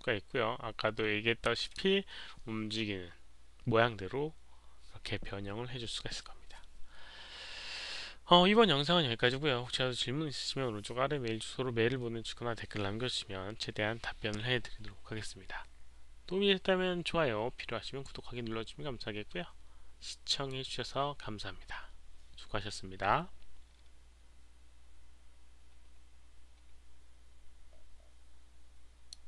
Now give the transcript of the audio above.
가 있고요. 아까도 얘기했다시피 움직이는 모양대로 이렇게 변형을 해줄 수가 있을 겁니다. 이번 영상은 여기까지고요. 혹시라도 질문 있으시면 오른쪽 아래 메일 주소로 메일을 보내주거나 댓글 남겨주시면 최대한 답변을 해드리도록 하겠습니다. 도움이 됐다면 좋아요, 필요하시면 구독하기 눌러주시면 감사하겠고요. 시청해주셔서 감사합니다. 수고하셨습니다.